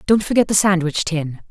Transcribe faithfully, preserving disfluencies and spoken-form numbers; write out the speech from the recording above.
Don't forget the sandwich tin.